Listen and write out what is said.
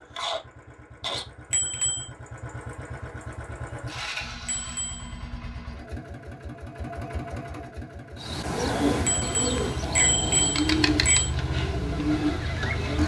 (no speech)